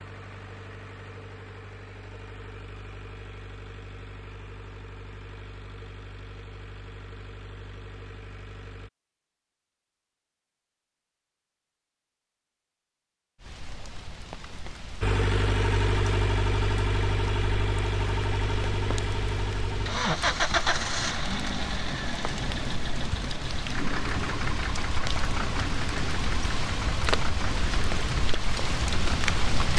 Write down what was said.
(no speech)